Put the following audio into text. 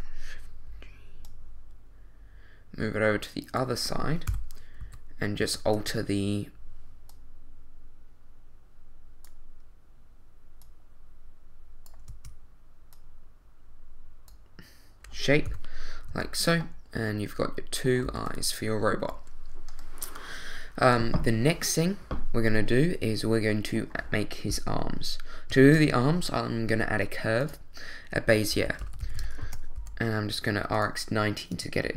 Move it over to the other side and just alter the shape like so, and you've got your 2 eyes for your robot. The next thing we're going to do is we're going to make his arms. To do the arms, I'm going to add a curve, a Bezier, and I'm just going to RX 90 to get it